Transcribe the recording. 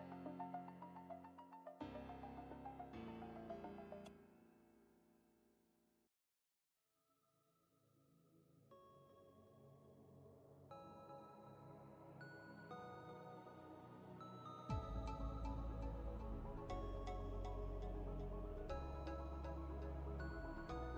(no speech)